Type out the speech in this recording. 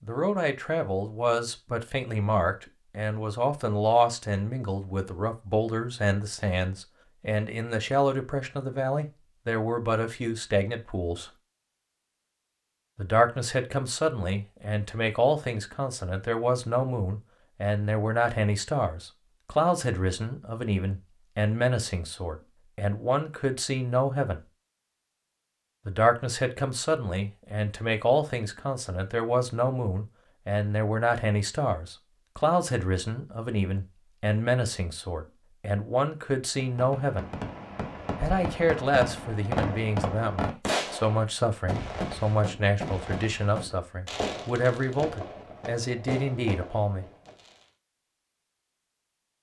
The road I traveled was but faintly marked, and was often lost and mingled with the rough boulders and the sands, and in the shallow depression of the valley there were but a few stagnant pools. The darkness had come suddenly, and to make all things consonant there was no moon, and there were not any stars. Clouds had risen of an even and menacing sort, and one could see no heaven. The darkness had come suddenly, and to make all things consonant there was no moon, and there were not any stars. Clouds had risen of an even and menacing sort, and one could see no heaven. Had I cared less for the human beings about me, so much suffering, so much national tradition of suffering, would have revolted, as it did indeed appall me.